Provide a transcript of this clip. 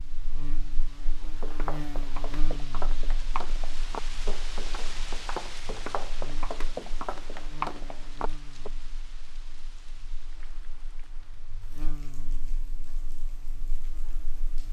(no speech)